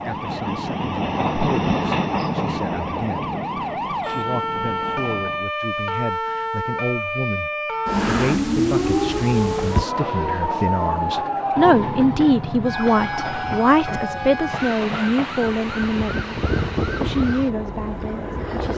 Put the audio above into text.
Episode 17 concludes, she set out again. She walked bent forward with drooping head, like an old woman. The weight of the bucket strained and stiffened her thin arms. No, indeed, he was white as feather snow new fallen in the meadow. For she knew those bad days, and she